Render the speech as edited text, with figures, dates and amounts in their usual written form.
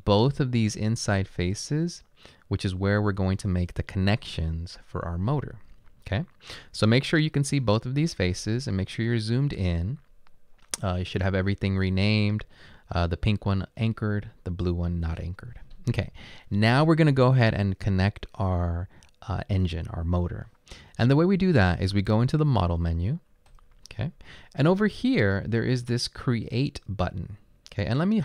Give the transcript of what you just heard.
both of these inside faces, which is where we're going to make the connections for our motor. Okay, so make sure you can see both of these faces and make sure you're zoomed in. You should have everything renamed, the pink one anchored, the blue one not anchored. Okay, now we're going to go ahead and connect our engine, our motor. And the way we do that is we go into the model menu. Okay, and over here there is this create button. Okay, and let me